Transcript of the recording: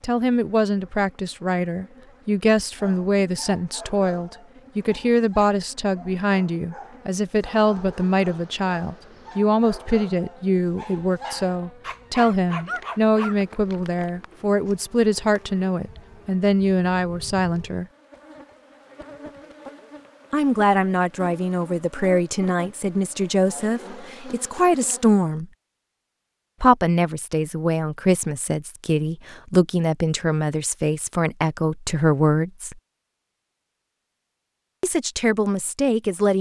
Tell him it wasn't a practiced writer. You guessed from the way the sentence toiled. You could hear the bodice tug behind you, as if it held but the might of a child. You almost pitied it, it worked so. Tell him, no, you may quibble there, for it would split his heart to know it, and then you and I were silenter. I'm glad I'm not driving over the prairie tonight, said Mr. Joseph. It's quite a storm. Papa never stays away on Christmas, said Kitty, looking up into her mother's face for an echo to her words. Such a terrible mistake as letting